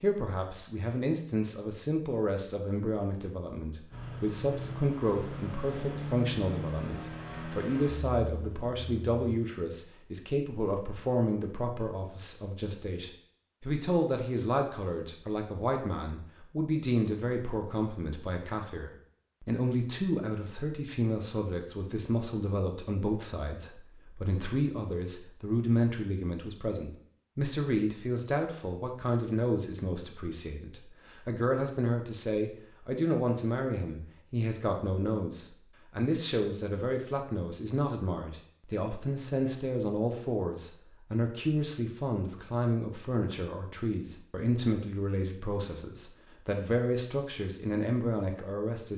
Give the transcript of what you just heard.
Here perhaps we have an instance of a simple arrest of embryonic development, with subsequent growth and perfect functional development, for either side of the partially double uterus is capable of performing the proper office of gestation. To be told that he is light-coloured, or like a white man, would be deemed a very poor compliment by a Kafir. In only 2 out of 30 female subjects was this muscle developed on both sides, but in 3 others the rudimentary ligament was present. Mr. Reid feels doubtful what kind of nose is most appreciated. A girl has been heard to say, "I do not want to marry him, he has got no nose." And this shows that a very flat nose is not admired. They often ascend stairs on all 4s, and are curiously fond of climbing up furniture or trees, or intimately related processes, that various structures in an embryonic are arrested